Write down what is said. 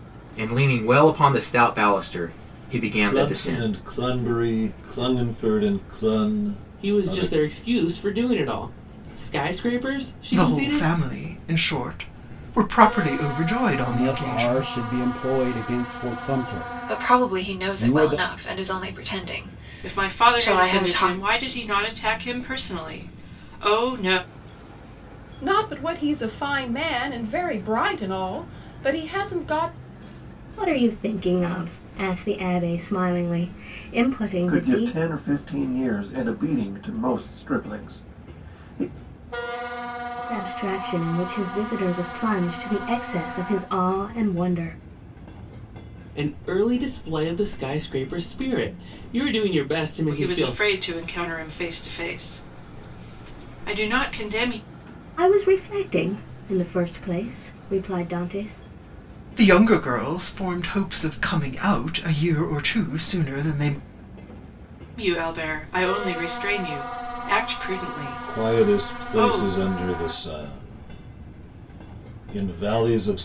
and leaning well upon the stout baluster, he began the descent. And Clunbury, Clungenford and Clun... He was just their excuse for doing it all. Skyscrapers, she conceded? The whole family, in short, were properly overjoyed on the occasion. R should be employed against Fort Sumter. But probably he knows it well enough and is only pretending. If my father had defended him, why did he not attack him personally? Oh, no. Not but what he's a fine man and very bright and all, but he hasn't got... What are you thinking of? Asked the Abbé smilingly, inputting the deep... Could give 10 or 15 years and a beating to most striplings. Abstraction in which his visitor was plunged to the excess of his awe and wonder. An early display of the skyscraper spirit. You were doing your best to make him feel... He was afraid to encounter him face to face. I do not condemn you. I was reflecting, in the first place, replied Dantes. The younger girls formed hopes of coming out a year or two sooner than they... You, Albert, I only restrain you. Act prudently. Quietest places under the sun. In valleys of